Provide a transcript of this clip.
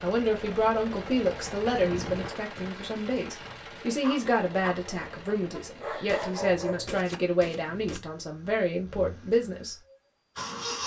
I wonder if he brought Uncle Felix the letter he's been expecting for some days. You see, he's got a bad attack of rheumatism, yet he says he must try to get away down East on some very important business."